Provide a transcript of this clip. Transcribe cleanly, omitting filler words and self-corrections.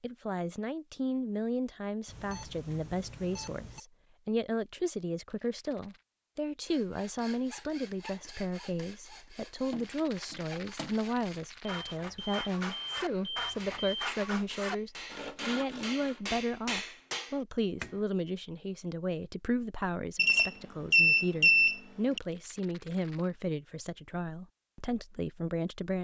It flies 19 million times faster than the best racehorse, and yet electricity is quicker still. There, too, I saw many splendidly dressed paroquets that told the drollest stories and the wildest fairy tales without end. True, said the clerk, shrugging his shoulders, and yet you are the better off. Well pleased, the little magician hastened away to prove the powers of the spectacles in the theatre, no place seeming to him more fitted for such a trial. Attentively from branch to branch